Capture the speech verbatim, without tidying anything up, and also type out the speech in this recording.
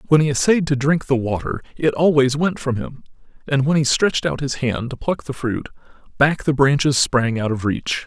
When he essayed to drink the water, it always went from him, and when he stretched out his hand to pluck the fruit, back the branches sprang out of reach.